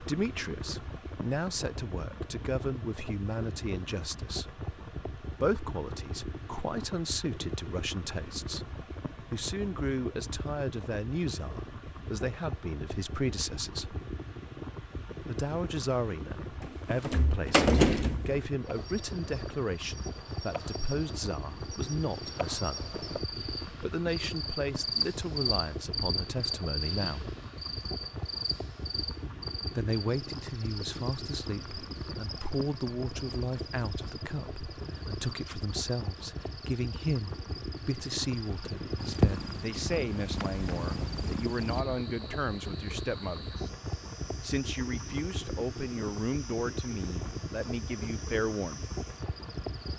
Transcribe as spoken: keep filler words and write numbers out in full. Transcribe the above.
Demetrius now set to work to govern with humanity and justice, both qualities quite unsuited to Russian tastes, who soon grew as tired of their new Tsar as they had been of his predecessors. The Dowager Tsarina, ever complacent, gave him a written declaration that the deposed Tsar was not her son, but the nation placed little reliance upon her testimony now. Then they waited till he was fast asleep, and poured the water of life out of the cup, and took it for themselves, giving him bitter sea-water instead. They say, Miss Langmore, that you were not on good terms with your stepmother. Since you refused to open your room door to me, let me give you fair warning.